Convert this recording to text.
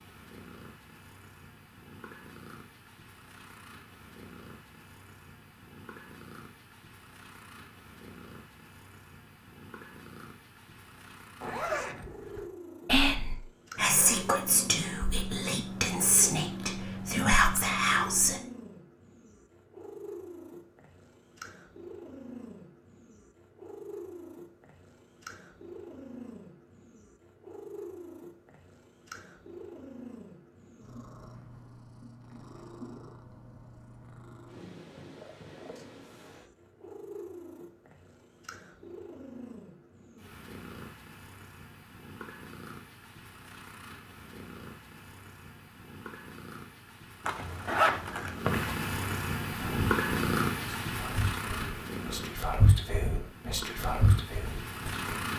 As secrets do, it leaked and sneaked throughout the house. Mystery follows to view. Mystery follows to view.